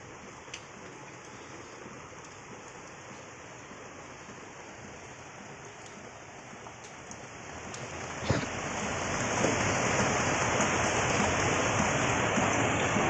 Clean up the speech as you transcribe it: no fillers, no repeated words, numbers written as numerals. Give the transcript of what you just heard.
(no speech)